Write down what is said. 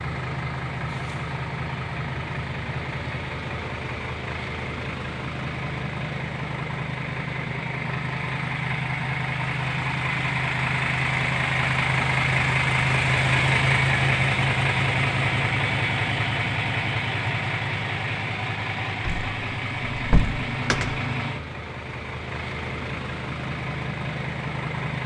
(no speech)